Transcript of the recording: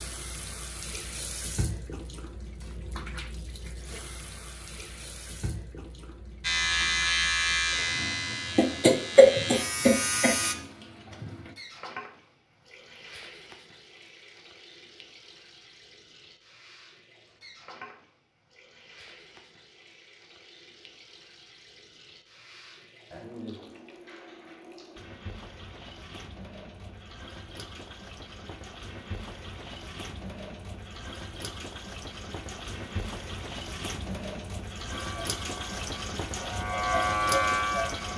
(no speech)